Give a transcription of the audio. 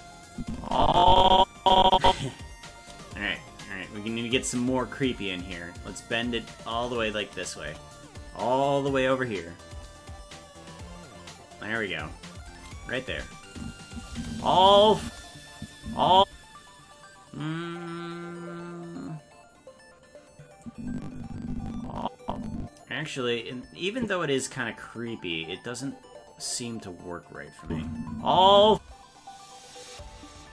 Oh. Alright. We need to get some more creepy in here. Let's bend it all the way like this way. All the way over here. There we go. Right there. All. Actually, even though it is kind of creepy, it doesn't seem to work right for me.